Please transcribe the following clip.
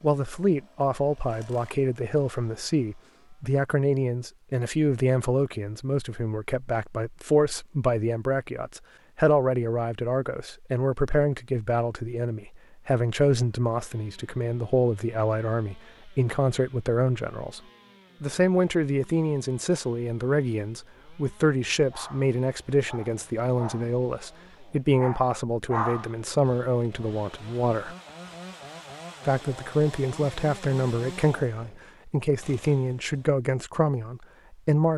While the fleet off Olpai blockaded the hill from the sea, the Acarnanians and a few of the Amphilochians, most of whom were kept back by force by the Ambraciots, had already arrived at Argos and were preparing to give battle to the enemy, having chosen Demosthenes to command the whole of the allied army, in concert with their own generals. The same winter the Athenians in Sicily and the Rhegians, with 30 ships, made an expedition against the islands of Aeolus, it being impossible to invade them in summer owing to the want of water. The fact that the Corinthians left half their number at Cenchreae, in case the Athenians should go against Crommyon, and marched